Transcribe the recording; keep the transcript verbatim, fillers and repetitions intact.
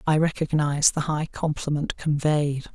I recognise the high compliment conveyed.